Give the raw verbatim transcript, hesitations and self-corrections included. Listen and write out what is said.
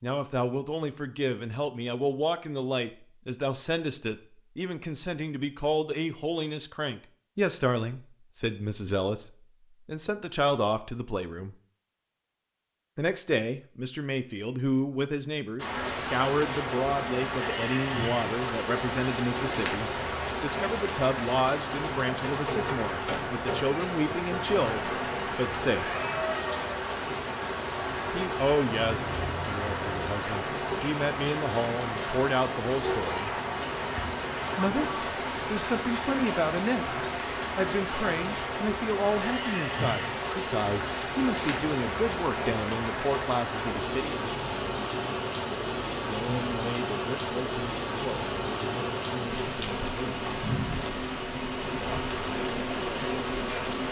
Now if thou wilt only forgive and help me, I will walk in the light, as thou sendest it, even consenting to be called a holiness crank." "Yes, darling," said Missus Ellis, and sent the child off to the playroom. The next day, Mister Mayfield, who, with his neighbors, scoured the broad lake of eddying water that represented the Mississippi, discovered the tub lodged in the branches of a sycamore, with the children weeping and chilled, but safe. He, oh yes, he met me in the hall and poured out the whole story. "Mother, there's something funny about Annette. I've been praying, and I feel all happy inside. Besides, he must be doing a good work down among the poor classes of the city."